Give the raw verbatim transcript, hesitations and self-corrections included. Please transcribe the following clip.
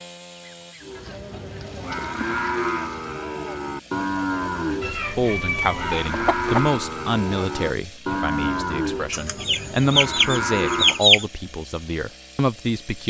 Cold and calculating, the most unmilitary, if I may use the expression, and the most prosaic of all the peoples of the earth. Some of these peculiar